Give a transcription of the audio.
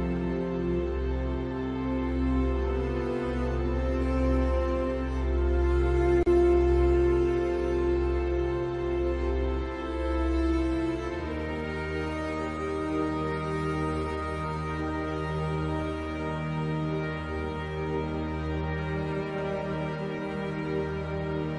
(no speech)